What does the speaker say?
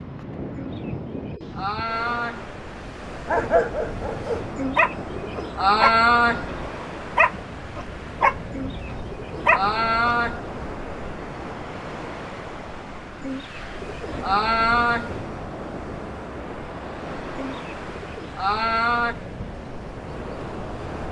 (no speech)